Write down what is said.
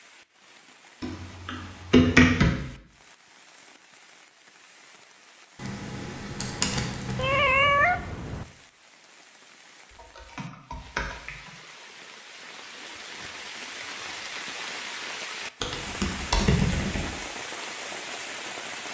(no speech)